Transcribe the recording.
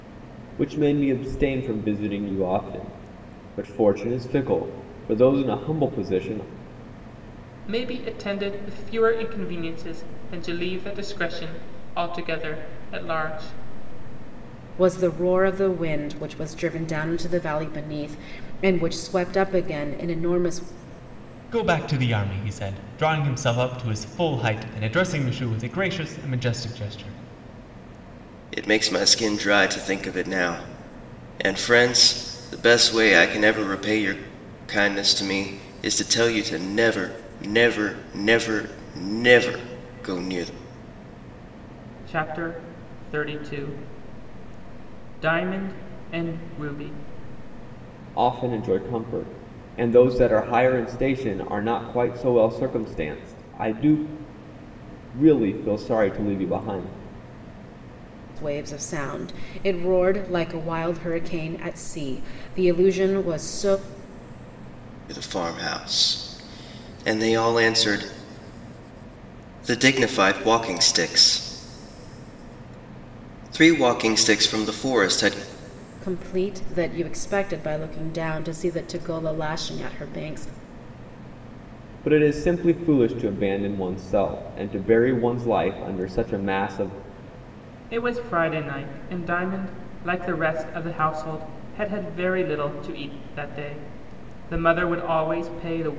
which made me abstain from visiting you often. But fortune is fickle. For those in a humble position may be attended with fewer inconveniences than to leave at discretion altogether at large. Was the roar of the wind which was driven down into the valley beneath, and which swept up again in enormous... Go back to the army, he said, drawing himself up to his full height and addressing Michaud with a gracious and majestic gesture. It makes my skin dry to think of it now. And friends, the best way I can ever repay your kindness to me is to tell you to never, never, never, never go near them. Chapter 32. Diamond and Ruby. Often enjoy comfort, and those that are higher in station are not quite so well circumstanced. I do really feel sorry to leave you behind. Waves of sound. It roared like a wild hurricane at sea. The illusion was so... The farmhouse. And they all answered, the dignified walking sticks. 3 walking sticks from the forest had... Complete that you expected by looking down to see the Tagola lashing at her banks. But it is simply foolish to abandon oneself, and to bury one's life under such a mass of... It was Friday night, and Diamond, like the rest of the household, had had very little to eat that day. The mother would always pay the